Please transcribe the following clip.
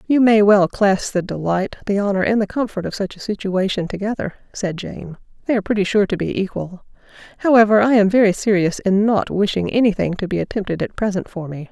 "You may well class the delight, the honor, and the comfort of such a situation together," said Jane. "They are pretty sure to be equal. However, I am very serious in not wishing anything to be attempted at present for me.